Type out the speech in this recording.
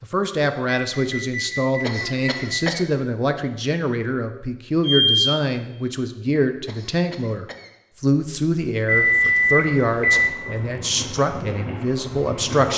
The first apparatus which was installed in the tank consisted of an electric generator of peculiar design which was geared to the tank motor, flew through the air for 30 yards, and then struck an invisible obstruction.